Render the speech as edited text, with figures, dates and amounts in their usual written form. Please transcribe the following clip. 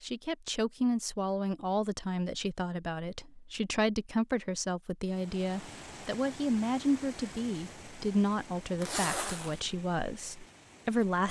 She kept choking and swallowing all the time that she thought about it. She tried to comfort herself with the idea that what he imagined her to be did not alter the fact of what she was. Everlasting